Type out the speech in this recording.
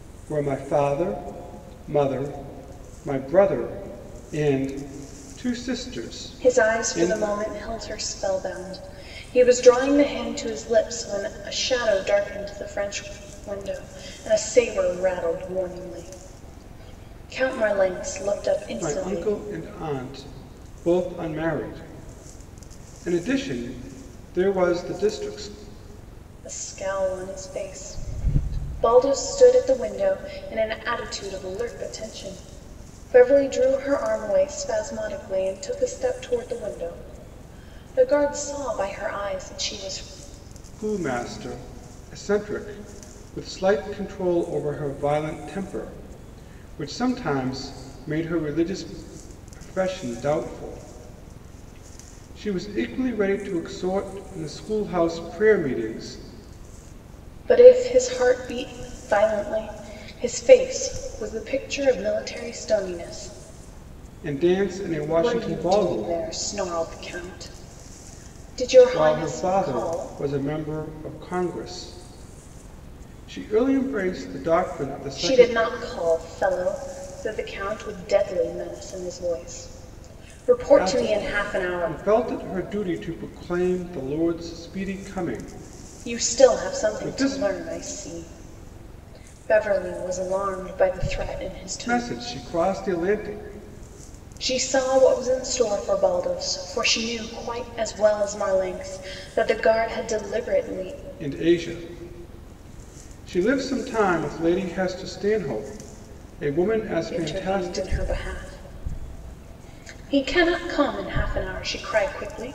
where my father, mother, my brother, and 2 sisters. His eyes for the moment held her spellbound. He was drawing the hand to his lips when a shadow darkened the French window, and a saber rattled warningly. Count Marlanx looked up instantly. My uncle and aunt, both unmarried. In addition, there was the district's. A scowl on his face. Baldo stood at the window in an attitude of alert attention. Beverly drew her arm away spasmodically and took a step toward the window. The guard saw by her eyes that she was schoolmaster, eccentric, with slight control over her violent temper, which sometimes made her religious profession doubtful. She was equally ready to exhort in the schoolhouse prayer meetings. But if his heart beat violently, his face was the picture of military stoniness. And dance in a Washington ballroom. What are you doing there? Snarled the Count. Did your Highness call? While her father was a member of Congress. She early embraced the doctrine of the second... She did not call, fellow, said the Count with deadly menace in his voice. Report to me in half an hour. And felt it her duty to proclaim the Lord's speedy coming. You still have something to learn, I see. Beverly was alarmed by the threat in his tone. She crossed the Atlantic. She saw what was in store for Baldos, for she knew quite as well as Marlanx that the guard had deliberately... In Asia. She lived some time with Lady Hester Stanhope, a woman as fantastic... in her behalf. He cannot come in half an hour, she cried quickly.